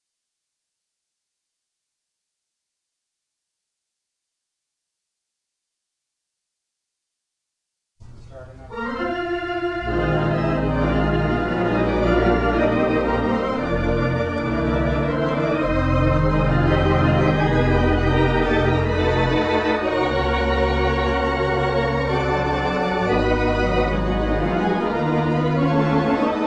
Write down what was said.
(no speech)